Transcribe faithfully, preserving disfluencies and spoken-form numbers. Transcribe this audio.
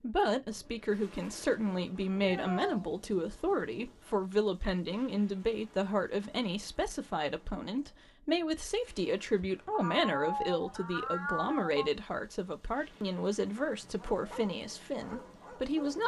but a speaker who can certainly be made amenable to authority for vilipending in debate the heart of any specified opponent may with safety attribute all manner of ill to the agglomerated hearts of a party. Was adverse to poor Phineas Finn, but he was not